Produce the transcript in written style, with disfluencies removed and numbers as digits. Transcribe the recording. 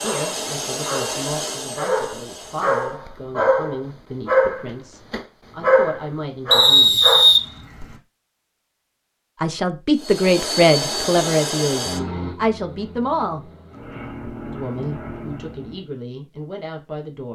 Here, if you look at a small vertically file coming beneath footprints, I thought I might intervene. I shall beat the great Fred, clever as he is. I shall beat them all. The woman, who took it eagerly and went out by the door,